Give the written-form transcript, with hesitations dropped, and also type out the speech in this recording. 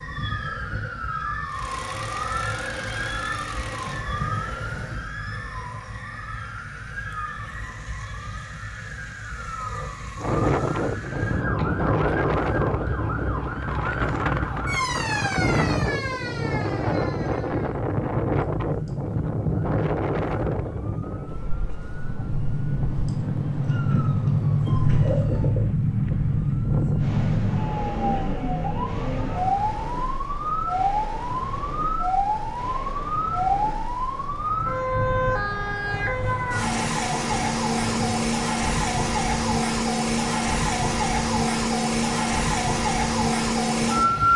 (no speech)